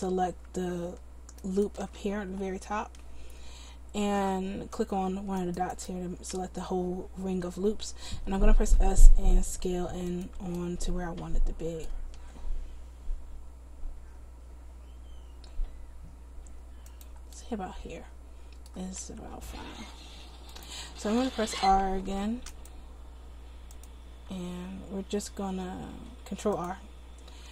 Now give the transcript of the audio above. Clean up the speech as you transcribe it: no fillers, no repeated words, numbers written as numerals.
select the loop up here at the very top and click on one of the dots here to select the whole ring of loops, and I'm going to press S and scale in on to where I want it to be. Say about here. This is about fine. So I'm going to press R again, and we're just going to Control R.